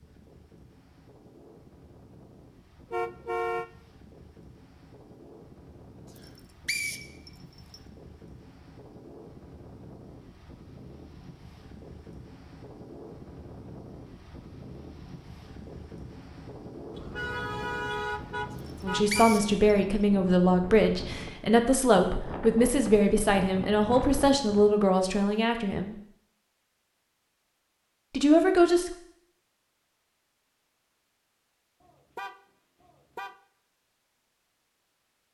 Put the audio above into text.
She saw Mr. Barry coming over the log bridge, and up the slope, with Mrs. Barry beside him and a whole procession of little girls trailing after him. Did you ever go to